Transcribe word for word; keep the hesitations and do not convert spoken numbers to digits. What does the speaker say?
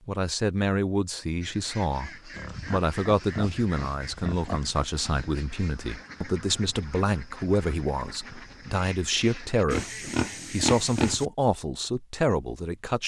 What I said Mary would see, she saw. But I forgot that no human eyes can look on such a sight with impunity. That this Mister Blank, whoever he was, died of sheer terror. He saw something so awful, so terrible, that it cut